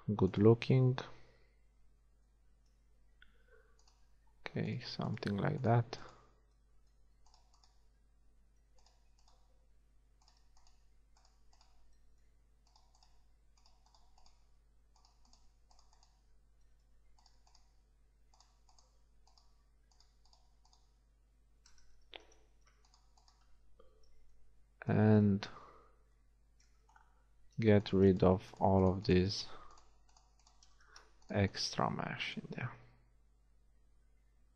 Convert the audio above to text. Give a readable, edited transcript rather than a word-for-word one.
good looking. Okay, something like that. And get rid of all of this extra mesh in there.